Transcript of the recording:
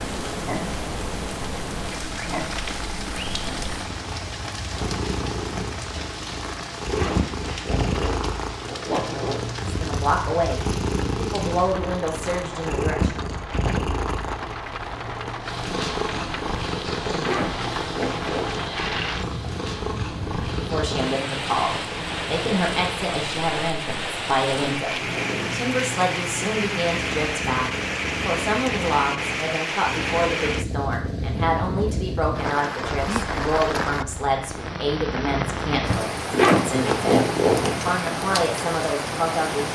Walk away. People below the window surged in the direction. Before she ended her call, making her exit as she had an entrance by the window. Timber sledges soon began to drift back, for some of the logs had been cut before the big storm, and had only to be broken out of the drifts and rolled upon sleds with aid of the men's cant-hook. On the quiet, some of those puffed out